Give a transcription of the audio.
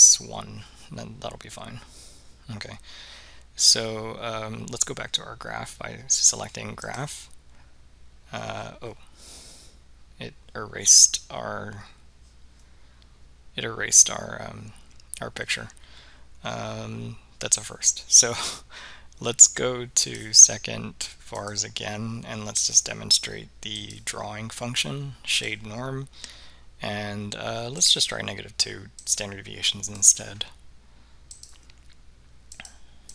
it's 1, then that'll be fine. Okay, so let's go back to our graph by selecting graph. Oh, it erased our picture. That's a first. So let's go to second vars again, and let's just demonstrate the drawing function, shade norm, and let's just try -2 standard deviations instead.